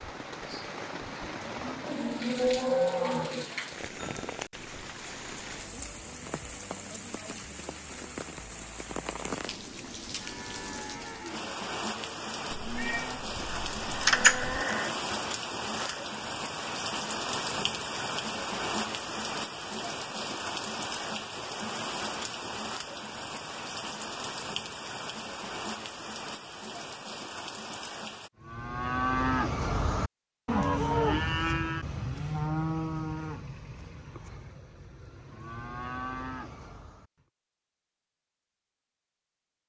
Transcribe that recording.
(no speech)